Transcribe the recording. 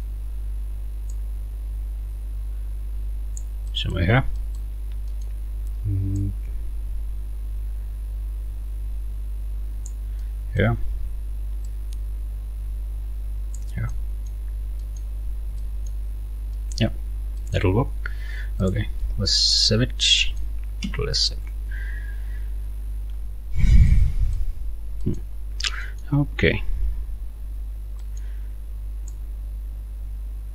Somewhere here. Here. Here. Yep, that'll work. Okay, let's save it. Let's save. Okay.